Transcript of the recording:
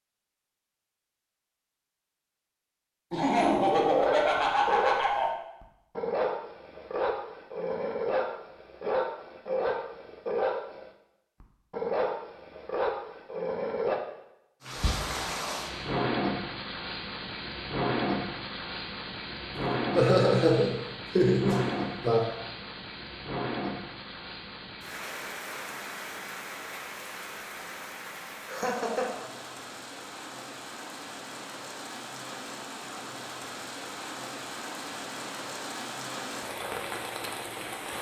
Va.